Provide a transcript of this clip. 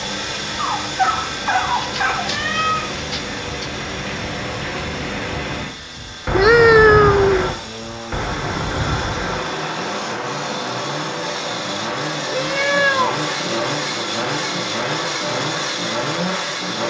(no speech)